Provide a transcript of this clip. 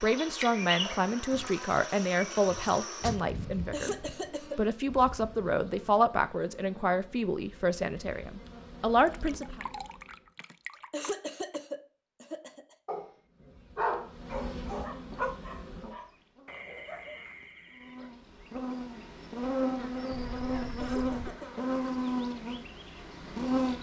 Brave and strong men climb into a streetcar and they are full of health and life and vigor. But a few blocks up the road, they fall out backwards and inquire feebly for a sanitarium. A large principality.